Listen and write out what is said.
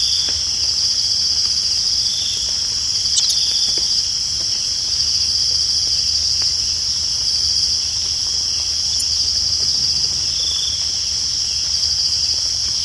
(no speech)